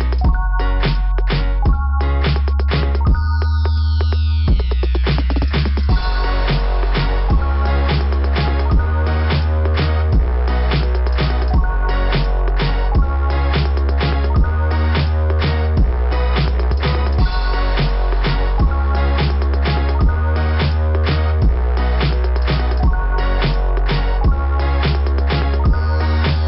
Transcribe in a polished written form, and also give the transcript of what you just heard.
(no speech)